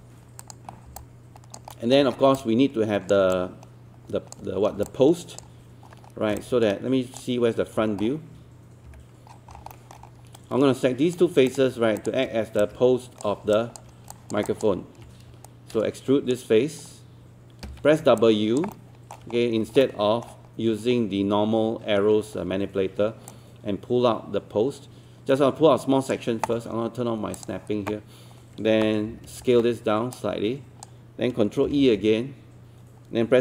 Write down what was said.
And then of course we need to have the post, right? So that, let me see where's the front view. I'm going to select these two faces, right, to act as the post of the microphone. So extrude this face, press W, okay, instead of using the normal arrows manipulator, and pull out the post. Just I'll pull out a small section first. I'm going to turn on my snapping here. Then scale this down slightly. Then Control E again. Then press